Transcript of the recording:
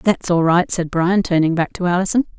"That's all right," said Brian, turning back to Alison.